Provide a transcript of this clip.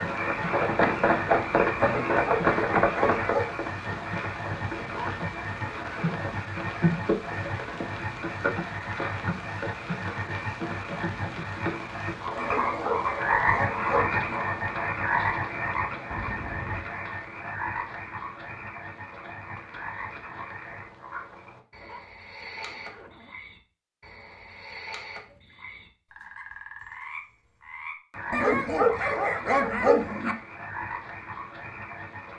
(no speech)